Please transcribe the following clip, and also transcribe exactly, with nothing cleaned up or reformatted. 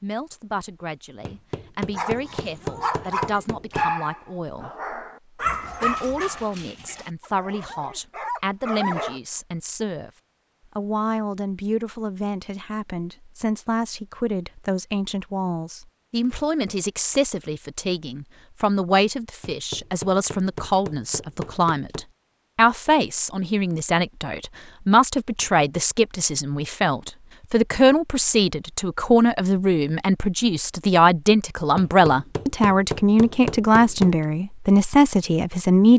Melt the butter gradually and be very careful that it does not become like oil. When all is well mixed and thoroughly hot, add the lemon juice and serve. A wild and beautiful event had happened since last he quitted those ancient walls. The employment is excessively fatiguing, from the weight of the fish as well as from the coldness of the climate. Our face, on hearing this anecdote, must have betrayed the scepticism we felt, for the Colonel proceeded to a corner of the room and produced the identical umbrella. The tower to communicate to Glastonbury the necessity of his immediate